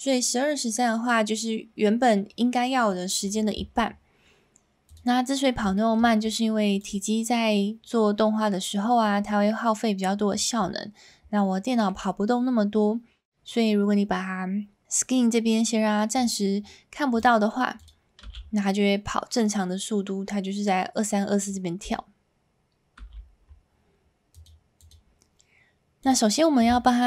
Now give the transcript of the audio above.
所以12:13的话就是原本应该要有的时间的一半。那之所以跑那么慢，就是因为体积在做动画的时候啊，它会耗费比较多的效能，那我电脑跑不动那么多，所以如果你把它 Skin 这边先让它暂时看不到的话，那它就会跑正常的速度，它就是在23、24这边跳。那首先我们要帮它